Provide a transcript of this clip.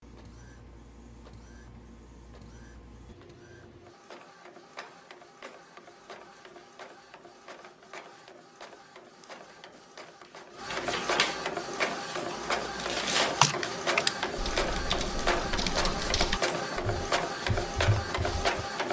(no speech)